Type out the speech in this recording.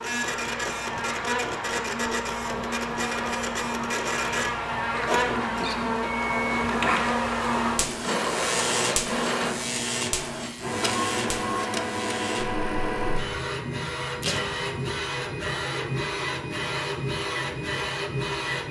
(no speech)